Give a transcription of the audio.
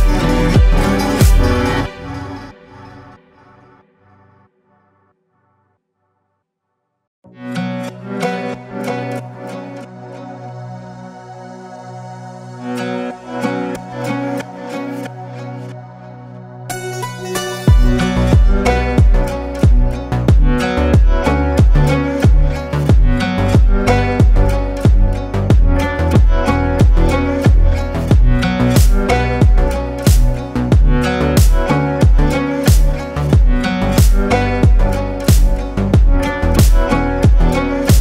(no speech)